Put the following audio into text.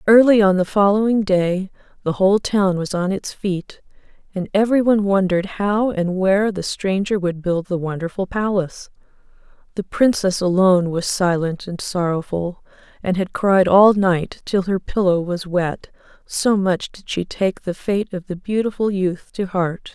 Early on the following day, the whole town was on its feet, and everyone wondered how and where the stranger would build the wonderful palace. The princess alone was silent and sorrowful, and had cried all night till her pillow was wet, so much did she take the fate of the beautiful youth to heart.